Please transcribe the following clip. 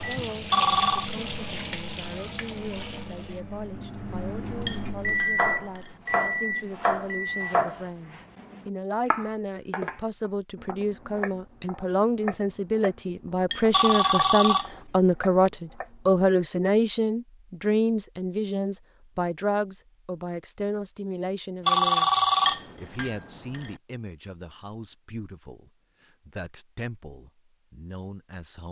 Steroids are consciousness directly used may be abolished by altering the quality of the blood passing through the convolutions of the brain. In a like manner, it is possible to produce coma and prolonged insensibility by pressure of the thumbs on the carotid, or hallucination, dreams and visions by drugs or by external stimulation of the nerve. If he had seen the image of the house beautiful, that temple known as home,